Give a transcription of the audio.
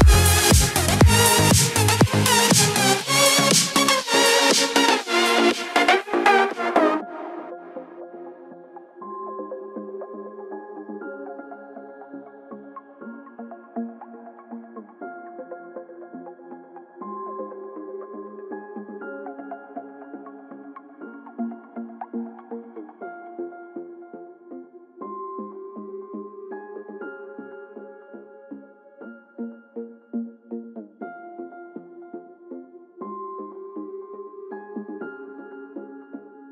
(no speech)